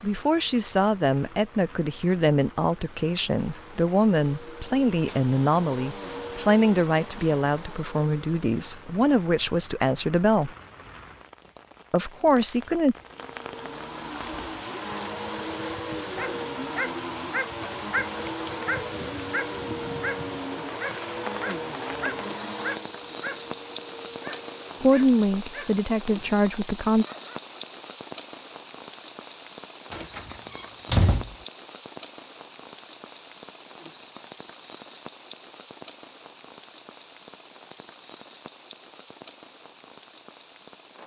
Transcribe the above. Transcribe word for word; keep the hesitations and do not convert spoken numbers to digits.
Before she saw them, Edna could hear them in altercation, the woman, plainly an anomaly, claiming the right to be allowed to perform her duties, one of which was to answer the bell. Of course, he couldn't... Gordon Link, the detective charged with the con...